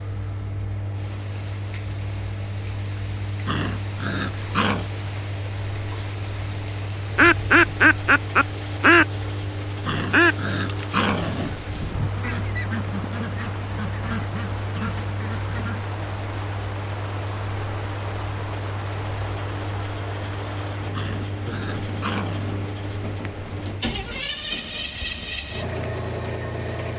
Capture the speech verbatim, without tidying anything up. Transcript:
(no speech)